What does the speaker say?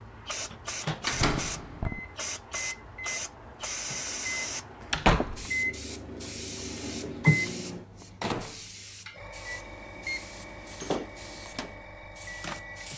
(no speech)